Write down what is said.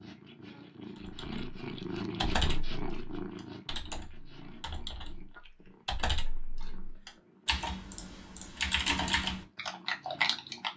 (no speech)